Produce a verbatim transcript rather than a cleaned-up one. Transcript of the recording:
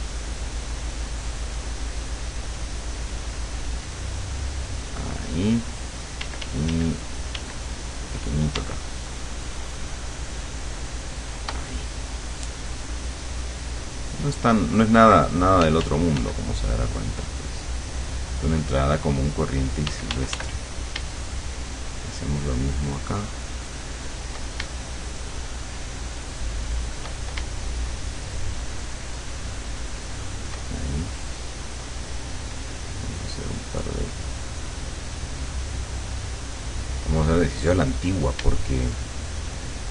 に、に、にとか。No es tan, no es nada, nada del otro mundo, como se dará cuenta. Pues. Es una entrada común, corriente y silvestre. Hacemos lo mismo acá. Ahí. Vamos a hacer un par de... Vamos a hacer ejercicio a la antigua, porque